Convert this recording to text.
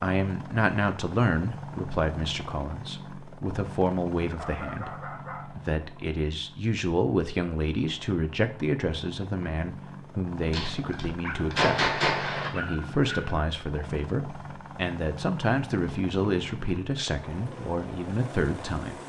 "I am not now to learn," replied Mr. Collins, with a formal wave of the hand, "that it is usual with young ladies to reject the addresses of the man whom they secretly mean to accept, when he first applies for their favor, and that sometimes the refusal is repeated a second or even a third time."